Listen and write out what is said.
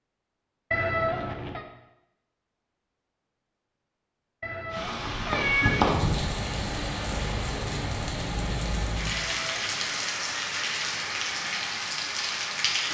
(no speech)